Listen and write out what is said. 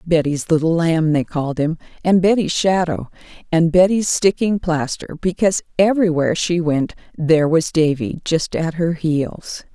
Betty's little lamb, they called him, and Betty's shadow, and Betty's sticking plaster, because everywhere she went, there was Davy, just at her heels.